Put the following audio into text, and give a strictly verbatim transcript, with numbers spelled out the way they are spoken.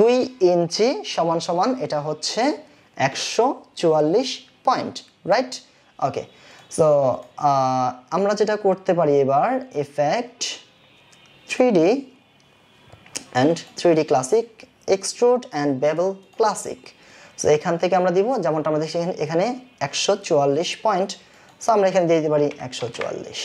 দুই ইঞ্চি সমান সমান এটা হচ্ছে একশো চুয়াল্লিশ পয়েন্ট, রাইট? ওকে, সো আমরা যেটা করতে পারি এবার effect three D and three D classic, extrude and bevel classic. So এখান থেকে আমরা দিব যেমনটা আমরা দেখছি এখানে একশো চুয়াল্লিশ পয়েন্ট, সো আমরা এখানে দিয়ে দিতে পারি একশো চুয়াল্লিশ।